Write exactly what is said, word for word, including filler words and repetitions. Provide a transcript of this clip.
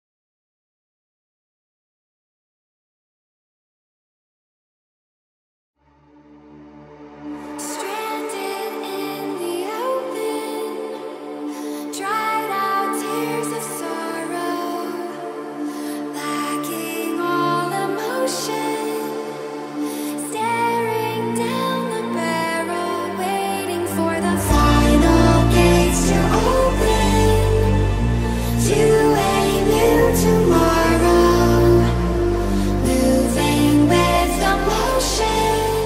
(no speech)